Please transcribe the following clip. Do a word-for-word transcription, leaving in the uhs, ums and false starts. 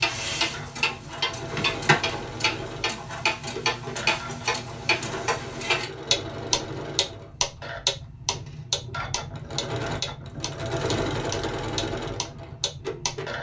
(no speech)